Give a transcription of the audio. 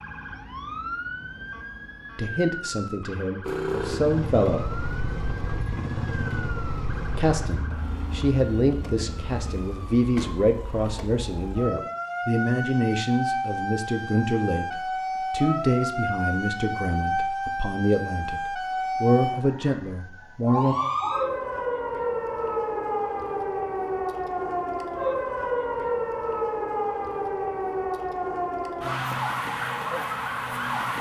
to hint something to him of some fellow. Casting. She had linked this casting with Vivi's Red Cross nursing in Europe. The imaginations of Mr. Gunter Lake, 2 days behind Mr. Grammont upon the Atlantic, were of a gentler, more